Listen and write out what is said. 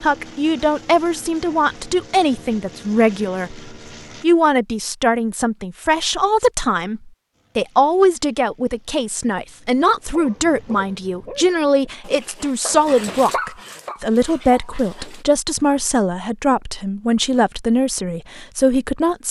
Huck, you don't ever seem to want to do anything that's regular. You want to be starting something fresh all the time. They always dig out with a case knife, and not through dirt, mind you. Generally, it's through solid rock. A little bed quilt, just as Marcella had dropped him when she left the nursery, so he could not